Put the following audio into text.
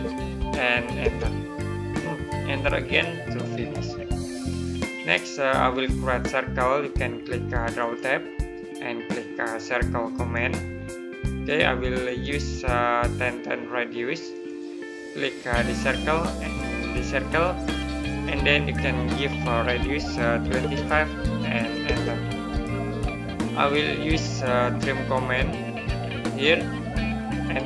and enter again to finish. Next, I will create circle. You can click draw tab and click circle command. Okay, I will use 10 radius. Click the circle and then you can give radius 25 and enter. I will use trim command here.